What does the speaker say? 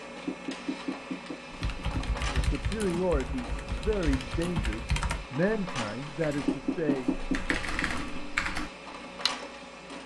Superiority very dangerous. Mankind, that is to say,